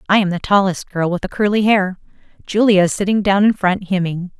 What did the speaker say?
I am the tallest girl with the curly hair. Julia is sitting down in front, hemming.